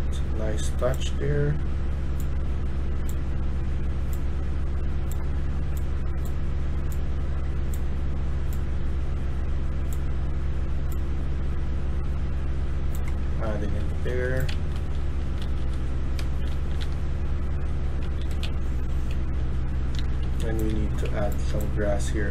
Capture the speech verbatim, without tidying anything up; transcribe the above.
Nice touch there. Adding it there. And we need to add some grass here.